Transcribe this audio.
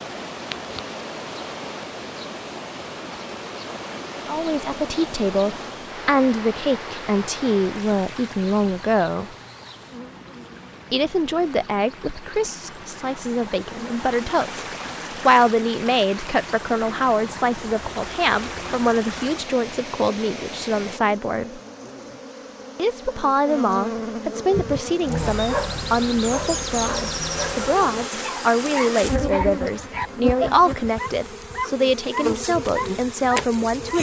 Always at the tea table, and the cake and tea were eaten long ago. Edith enjoyed the egg with crisp slices of bacon and buttered toast, while the neat maid cut for Colonel Howard slices of cold ham from one of the huge joints of cold meat which stood on the sideboard. Edith's papa and mamma had spent the preceding summer on the Norfolk Broads. The Broads are really lakes or rivers, nearly all connected, so they had taken a sailboat and sailed from one to